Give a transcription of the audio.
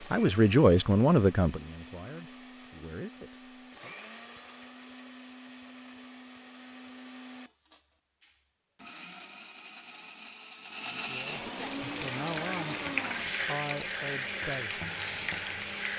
I was rejoiced when one of the company inquired, "Where is it?" From now on, I obey.